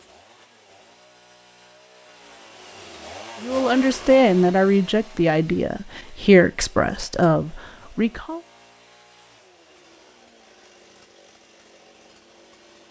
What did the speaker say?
You will understand that I reject the idea here expressed of recall.